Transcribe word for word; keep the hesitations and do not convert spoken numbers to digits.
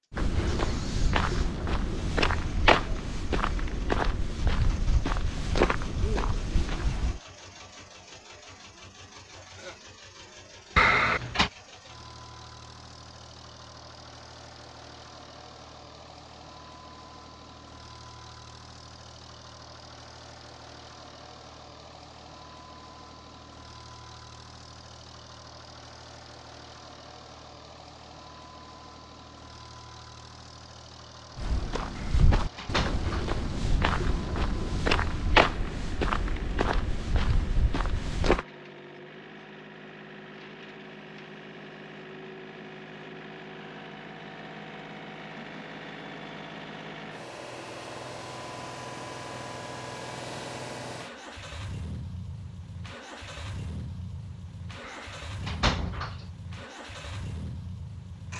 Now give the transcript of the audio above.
(no speech)